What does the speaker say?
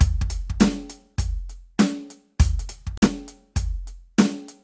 (no speech)